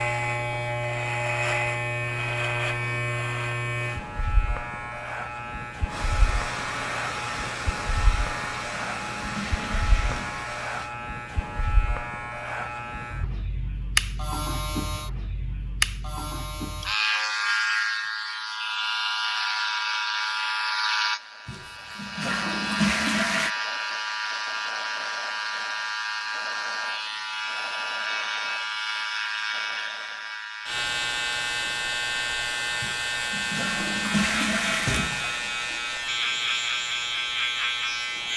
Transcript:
(no speech)